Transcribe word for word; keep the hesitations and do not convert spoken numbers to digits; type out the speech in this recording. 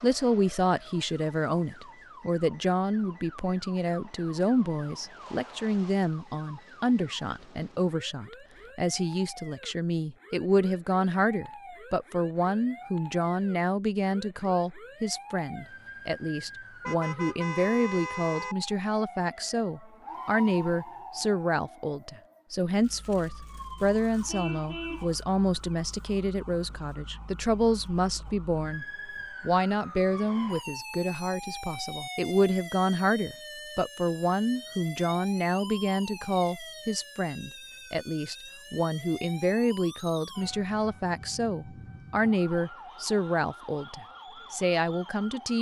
Little we thought he should ever own it, or that John would be pointing it out to his own boys, lecturing them on undershot and overshot, as he used to lecture me. It would have gone harder, but for one whom John now began to call his friend, at least one who invariably called Mister Halifax so, our neighbour, Sir Ralph Oldtown. So henceforth, Brother Anselmo was almost domesticated at Rose Cottage. The troubles must be borne. Why not bear them with as good a heart as possible? It would have gone harder, but for one whom John now began to call his friend, at least one who invariably called Mister Halifax so, our neighbour, Sir Ralph Oldtown. Say I will come to tea